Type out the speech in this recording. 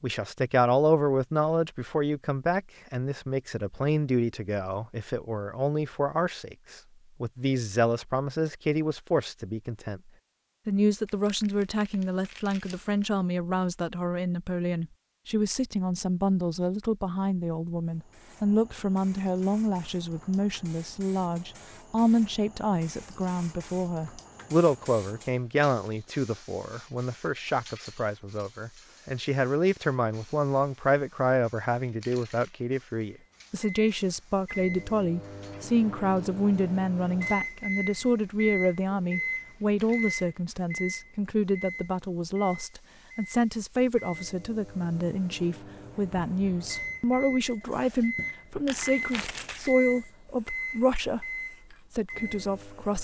We shall stick out all over with knowledge before you come back, and this makes it a plain duty to go, if it were only for our sakes. With these zealous promises, Katie was forced to be content. The news that the Russians were attacking the left flank of the French army aroused that horror in Napoleon. She was sitting on some bundles a little behind the old woman, and looked from under her long lashes with motionless, large, almond-shaped eyes at the ground before her. Little Clover came gallantly to the fore when the first shock of surprise was over, and she had relieved her mind with one long private cry over having to do without Katie for a year. The sagacious Barclay de Tolly, seeing crowds of wounded men running back and the disordered rear of the army, weighed all the circumstances, concluded that the battle was lost, and sent his favourite officer to the commander-in-chief with that news. "Tomorrow we shall drive him from the sacred soil of Russia," said Kutuzov crossly.